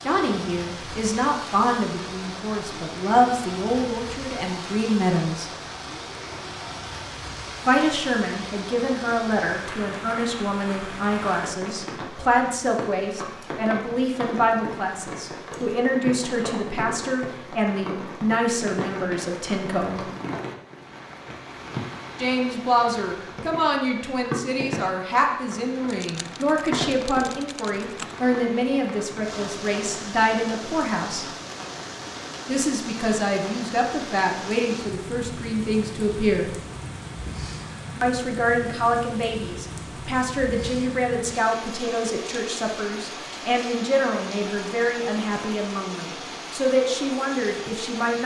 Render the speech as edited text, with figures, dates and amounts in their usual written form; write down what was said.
Johnny here is not fond of the green forest, but loves the old orchard and the green meadows. Vida Sherman had given her a letter to an earnest woman in eyeglasses, plaid silk waist, and a belief in Bible classes, who introduced her to the pastor and the nicer members of Tincomb. James Blauser, come on, you Twin Cities, our hat is in the ring. Nor could she upon inquiry learn that many of this reckless race died in the poorhouse. This is because I have used up the fat waiting for the first green things to appear. Advice regarding colic and babies, pastor of the gingerbread and scalloped potatoes at church suppers, and in general made her very unhappy and lonely, so that she wondered if she might